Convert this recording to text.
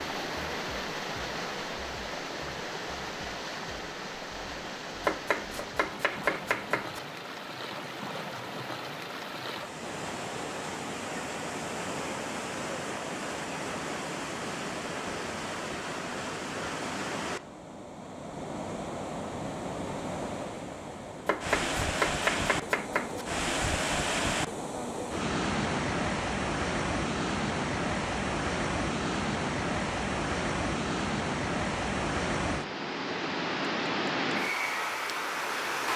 (no speech)